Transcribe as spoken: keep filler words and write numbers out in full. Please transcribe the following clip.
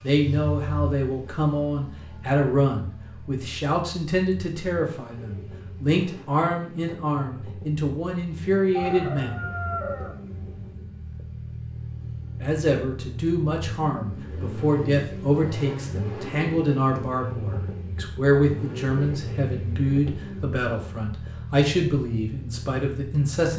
They know how they will come on at a run, with shouts intended to terrify them, linked arm in arm into one infuriated man. As ever, to do much harm before death overtakes them, tangled in our barbed wire, wherewith the Germans have endued the battlefront, I should believe, in spite of the incessant